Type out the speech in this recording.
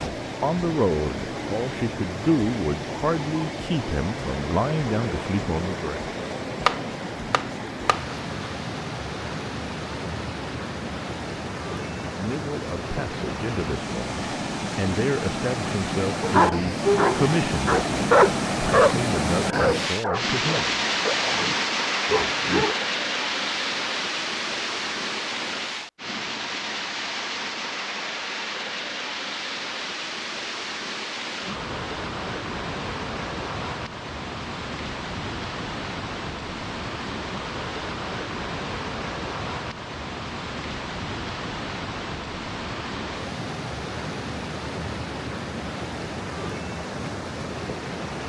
On the road, all she could do would hardly keep him from lying down to sleep on the grass. Nibble a passage into the swamp, and there established himself to the commission business, passing the nutcracker on to him.